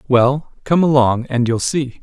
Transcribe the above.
Well, come along and you'll see.